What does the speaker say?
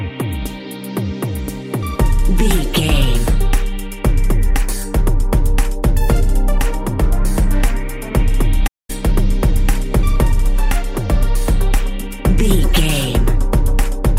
(no speech)